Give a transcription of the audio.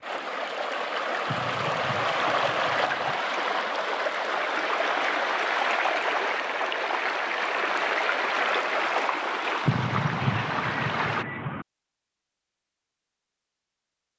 (no speech)